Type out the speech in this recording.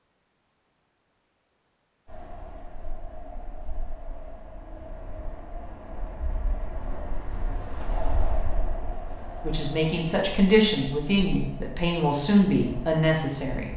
which is making such conditions within you that pain will soon be unnecessary.